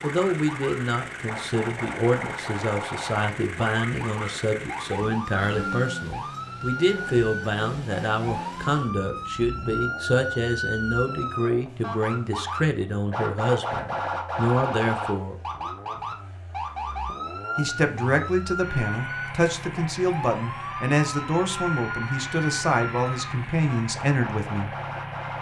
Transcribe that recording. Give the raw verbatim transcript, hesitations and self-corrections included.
Although we did not consider the ordinances of society binding on a subject so entirely personal, we did feel bound that our conduct should be such as in no degree to bring discredit on her husband, nor therefore. He stepped directly to the panel, touched the concealed button, and as the door swung open, he stood aside while his companions entered with me.